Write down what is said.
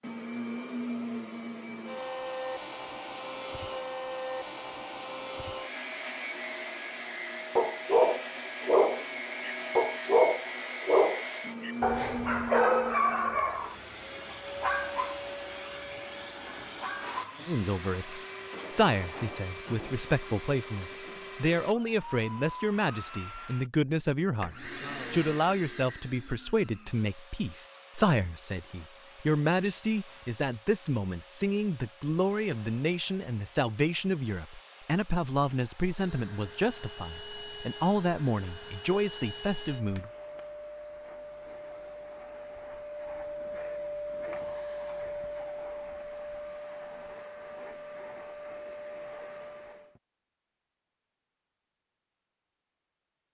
Over it. "Sire," he said, with respectful playfulness, "they are only afraid lest your Majesty, in the goodness of your heart, should allow yourself to be persuaded to make peace." "Sire," said he, "your Majesty is at this moment singing the glory of the nation and the salvation of Europe." Anna Pavlovna's presentiment was justified, and all that morning a joyously festive mood